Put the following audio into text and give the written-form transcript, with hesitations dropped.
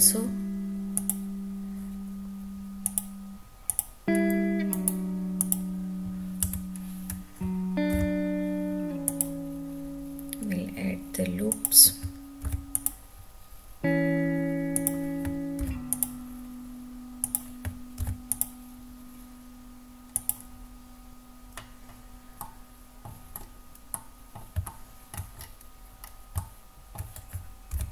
So we'll add the loops.